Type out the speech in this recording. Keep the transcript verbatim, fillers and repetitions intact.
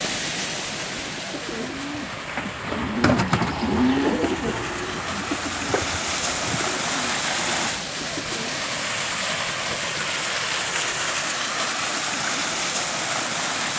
(no speech)